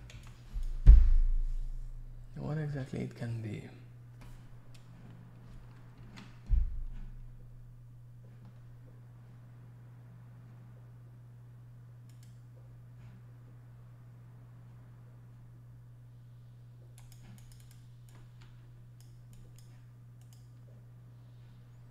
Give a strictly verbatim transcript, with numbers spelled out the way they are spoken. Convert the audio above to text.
what exactly it can be.